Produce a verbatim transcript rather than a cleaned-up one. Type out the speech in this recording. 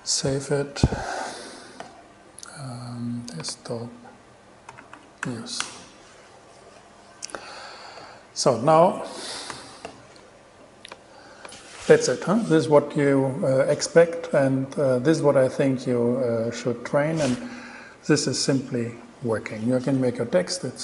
Save it, um, desktop, news. So now, that's it. Huh? This is what you uh, expect, and uh, this is what I think you uh, should train, and this is simply working. You can make your text. It's